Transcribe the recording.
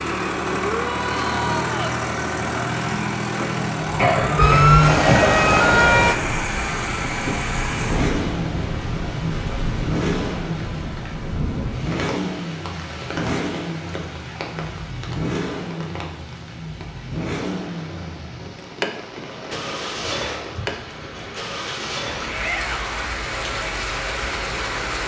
(no speech)